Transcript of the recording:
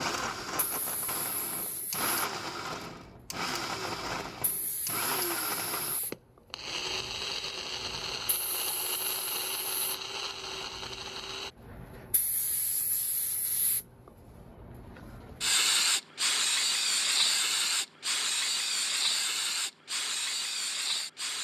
(no speech)